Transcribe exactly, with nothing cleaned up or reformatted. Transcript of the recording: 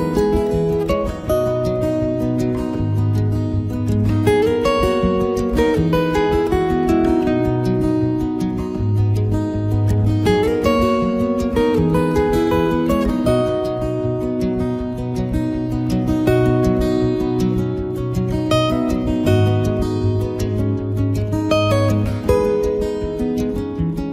(no speech)